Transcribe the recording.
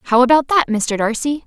How about that, Mr. Darcy?